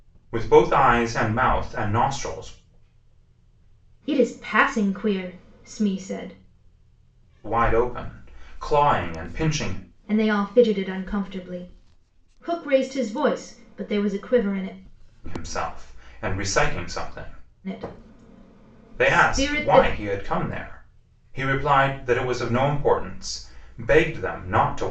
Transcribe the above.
with both eyes and mouth and nostrils. It is passing queer, Smee said. Wide open, clawing and pinching. And they all fidgeted uncomfortably. Hook raised his voice, but there was a quiver in it. Himself, and reciting something. They asked why he had come there. He replied that it was of no importance, begged them not to